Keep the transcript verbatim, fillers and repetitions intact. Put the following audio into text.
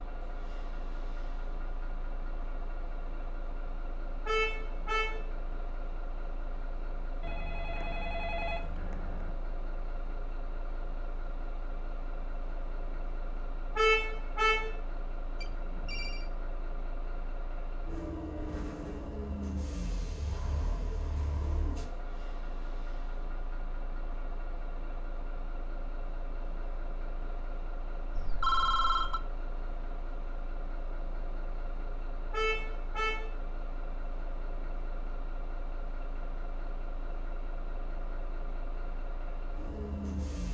(no speech)